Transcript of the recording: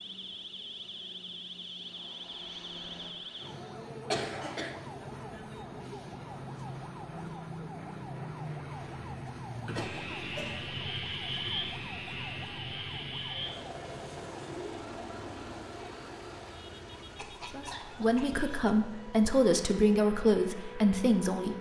When we could come and told us to bring our clothes and things only.